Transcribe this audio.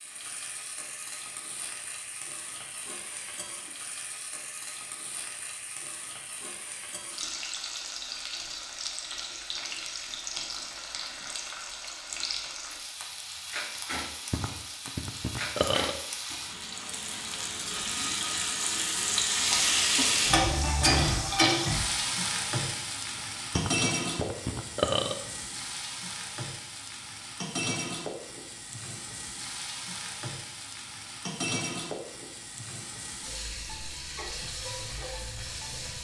(no speech)